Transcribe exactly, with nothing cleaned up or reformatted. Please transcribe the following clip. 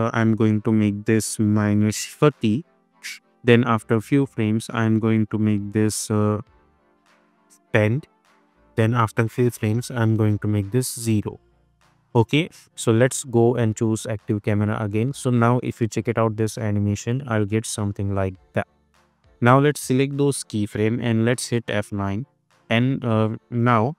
uh, I'm going to make this minus forty. Then after a few frames, I'm going to make this uh, ten. Then after a few frames, I'm going to make this zero. Okay, so let's go and choose active camera again. So now if you check it out, this animation, I'll get something like that. Now let's select those keyframe and let's hit F nine. And uh, now